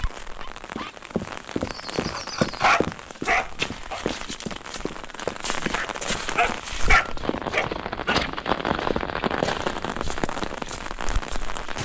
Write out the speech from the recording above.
(no speech)